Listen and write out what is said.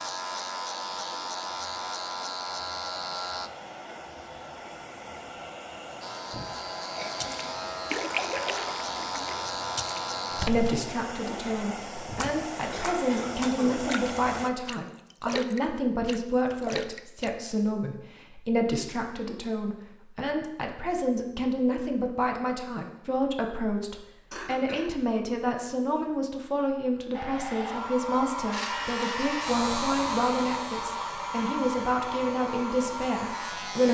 and I've distracted him. And at present, can you listen to bide my time? I have nothing but his word for it, said Sonobu, in a distracted tone. And at present, can do nothing but bide my time. George approached, and intimated that Sir Norman was to follow him to the presence of his master, though the Duke won quite well in efforts, and he was about giving up in despair, when